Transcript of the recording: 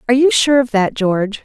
Are you sure of that, George?